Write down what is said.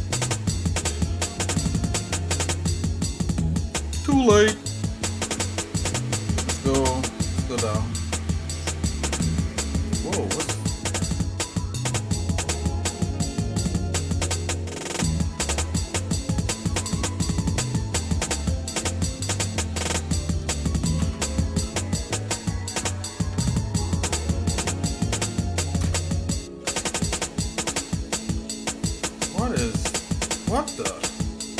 Too late. Let's go down. Whoa, what's... What the?